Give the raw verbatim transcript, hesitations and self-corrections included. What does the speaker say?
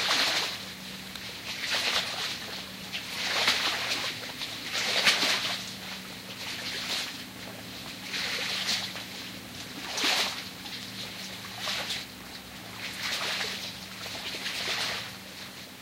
(no speech)